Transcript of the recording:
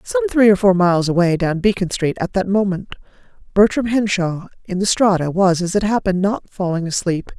some 3 or 4 miles away down Beacon Street at that moment. Bertram Henshaw, in the Strata, was, as it happened, not falling asleep.